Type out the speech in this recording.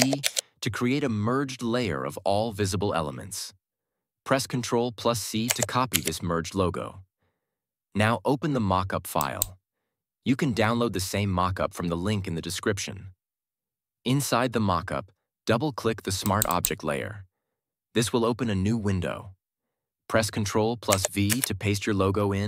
C to create a merged layer of all visible elements. Press Ctrl plus C to copy this merged logo. Now open the mockup file. You can download the same mockup from the link in the description. Inside the mockup, double-click the Smart Object layer. This will open a new window. Press Ctrl plus V to paste your logo in.